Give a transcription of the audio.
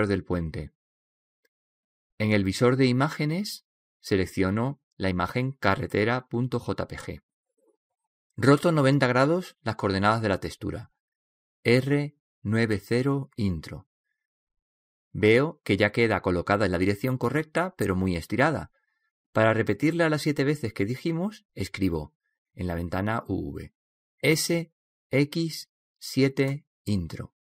del puente. En el visor de imágenes selecciono la imagen carretera.jpg. Roto 90 grados las coordenadas de la textura. R90 intro. Veo que ya queda colocada en la dirección correcta, pero muy estirada. Para repetirla las 7 veces que dijimos, escribo en la ventana UV SX7 intro.